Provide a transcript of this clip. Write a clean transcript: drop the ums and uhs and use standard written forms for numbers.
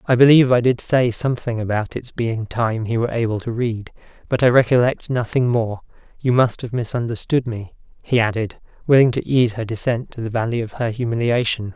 I believe I did say something about its being time he were able to read, but I recollect nothing more. You must have misunderstood me, he added, willing to ease her descent to the valley of her humiliation